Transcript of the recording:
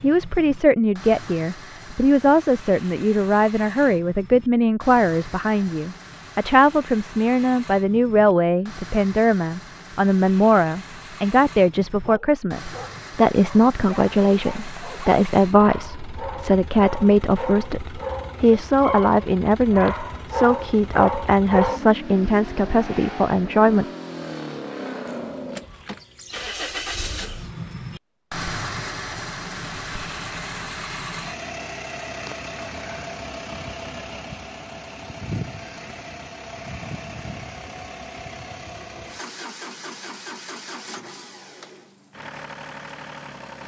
He was pretty certain you'd get here, but he was also certain that you'd arrive in a hurry with a good many inquirers behind you. I travelled from Smyrna by the new railway to Panderma on the Marmora, and got there just before Christmas. That is not congratulation, that is advice, said the cat made of worsted. He is so alive in every nerve, so keyed up, and has such intense capacity for enjoyment.